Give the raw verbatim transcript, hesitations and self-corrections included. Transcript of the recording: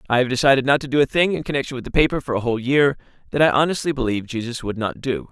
I have decided not to do a thing in connection with the paper for a whole year that I honestly believe Jesus would not do.